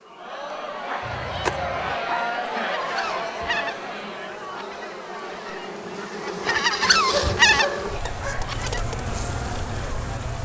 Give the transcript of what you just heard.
(no speech)